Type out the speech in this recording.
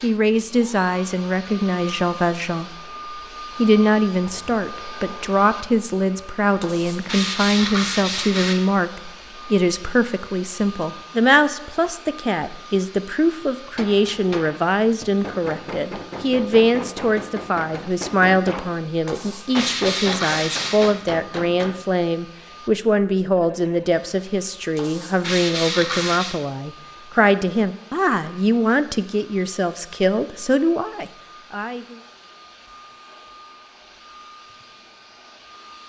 He raised his eyes and recognized Jean Valjean. He did not even start, but dropped his lids proudly and confined himself to the remark, "It is perfectly simple. The mouse plus the cat is the proof of creation revised and corrected." He advanced towards the five, who smiled upon him, each with his eyes full of that grand flame which one beholds in the depths of history hovering over Thermopylae, cried to him, "Ah, you want to get yourselves killed? So do I.